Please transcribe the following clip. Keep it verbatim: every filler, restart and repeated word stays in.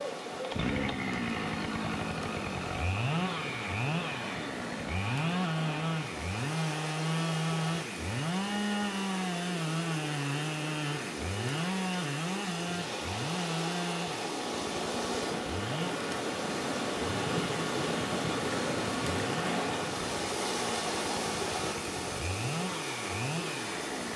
(no speech)